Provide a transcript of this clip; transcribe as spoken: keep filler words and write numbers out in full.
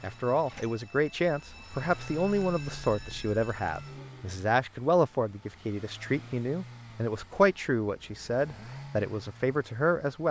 After all, it was a great chance, perhaps the only one of the sort that she would ever have. Missus Ashe could well afford to give Katy this treat, he knew, and it was quite true what she said, that it was a favor to her as well